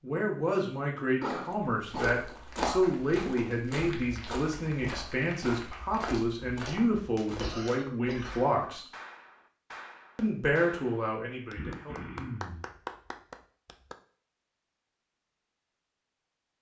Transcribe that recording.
Where was my great commerce that so lately had made these glistening expanses populous and beautiful with its white-winged flocks? I couldn't bear to allow anybody to help me.